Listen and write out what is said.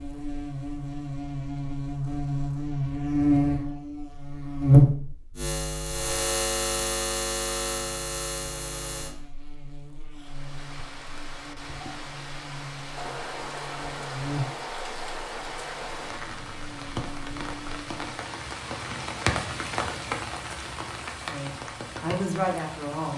I was right after all.